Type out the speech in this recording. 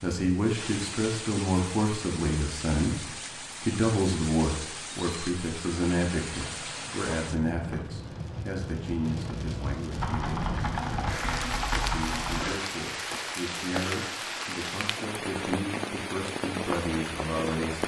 Does he wish to express still more forcibly the same, he doubles the word, or prefixes an adjective, or adds an affix, as the genius of his language which narrows the concept of being the first two brothers of our race